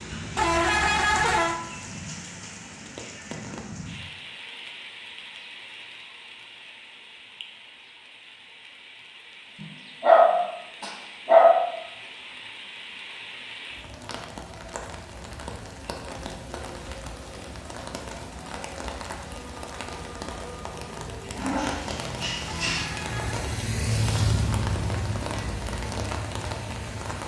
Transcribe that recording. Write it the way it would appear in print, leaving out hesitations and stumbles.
(no speech)